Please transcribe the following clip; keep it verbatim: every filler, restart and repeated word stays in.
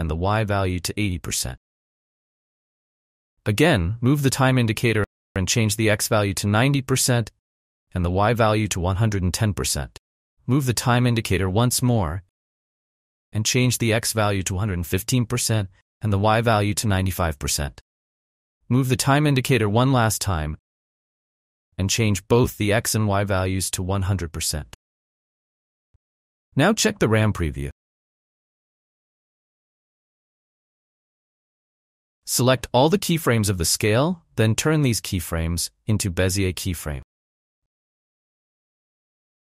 and the Y value to eighty percent. Again, move the time indicator and change the X value to ninety percent and the Y value to one hundred ten percent. Move the time indicator once more and change the X value to one hundred fifteen percent and the Y value to ninety-five percent. Move the time indicator one last time and change both the X and Y values to one hundred percent. Now check the RAM preview. Select all the keyframes of the scale, then turn these keyframes into Bezier keyframe.